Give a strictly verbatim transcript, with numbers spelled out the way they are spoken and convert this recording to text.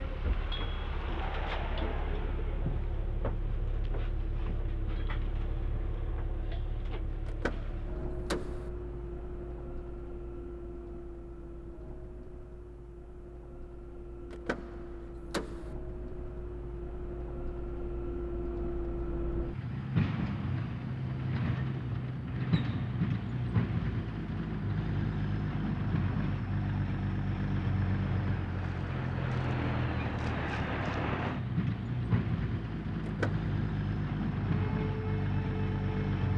(no speech)